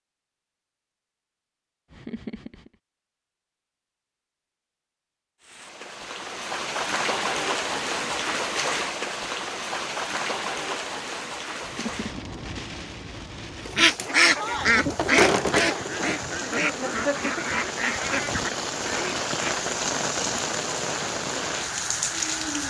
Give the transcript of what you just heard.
(no speech)